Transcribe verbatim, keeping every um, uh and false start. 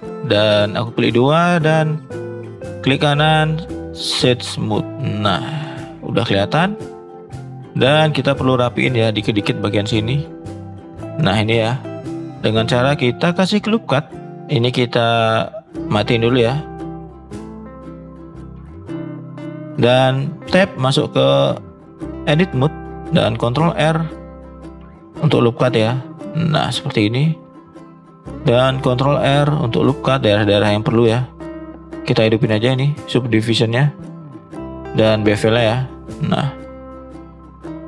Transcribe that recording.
dan aku klik dua dan klik kanan set smooth. Nah, udah kelihatan. Dan kita perlu rapiin ya dikit-dikit bagian sini. Nah, ini ya. Dengan cara kita kasih loop cut. Ini kita matiin dulu ya. Dan tap masuk ke edit mode dan Ctrl R untuk loop cut ya. Nah, seperti ini. Dan Ctrl R untuk loop cut daerah-daerah yang perlu ya. Kita hidupin aja ini subdivisionnya dan bevelnya ya. Nah,